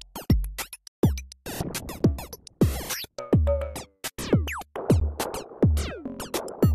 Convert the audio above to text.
(no speech)